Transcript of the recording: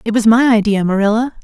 It was my idea, Marilla.